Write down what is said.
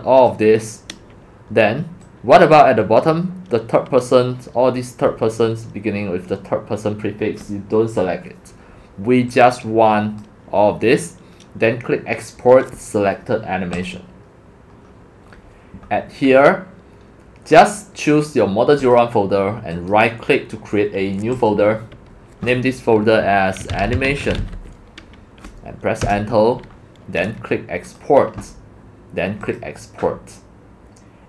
all of this, then what about at the bottom, the third person, all these third persons beginning with the third person prefix, you don't select it. We just want all of this, then click export selected animation. At here, just choose your Model01 folder and right click to create a new folder. Name this folder as animation and press enter, then click export, then click export.